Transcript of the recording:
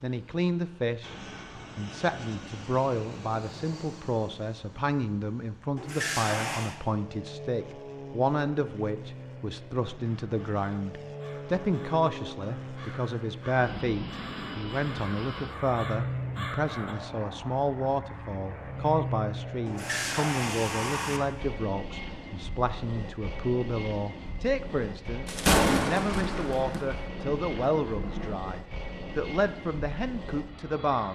Then he cleaned the fish and set me to broil by the simple process of hanging them in front of the fire on a pointed stick, one end of which was thrust into the ground. Stepping cautiously because of his bare feet, he went on a little further and presently saw a small waterfall caused by a stream tumbling over a little ledge of rocks and splashing into a pool below. Take for instance, never miss the water till the well runs dry, that led from the hen coop to the barn.